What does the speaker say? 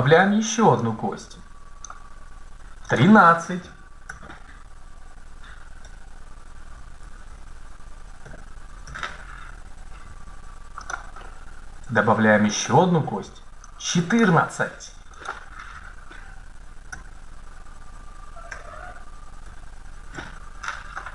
Добавляем еще одну кость. 13. Добавляем еще одну кость. 14.